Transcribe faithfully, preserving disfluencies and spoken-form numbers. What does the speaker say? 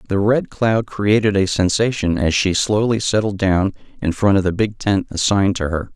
The red cloud created a sensation as she slowly settled down in front of the big tent assigned to her.